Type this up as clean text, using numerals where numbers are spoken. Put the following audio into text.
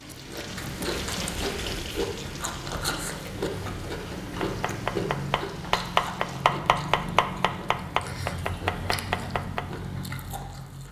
(no speech)